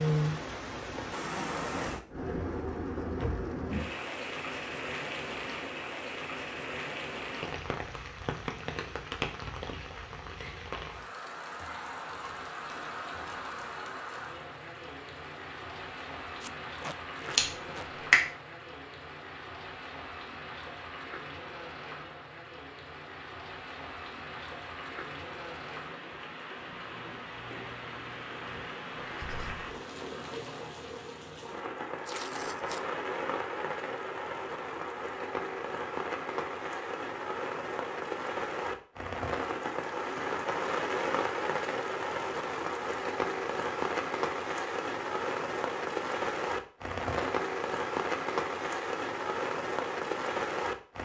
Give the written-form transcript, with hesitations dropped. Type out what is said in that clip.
(no speech)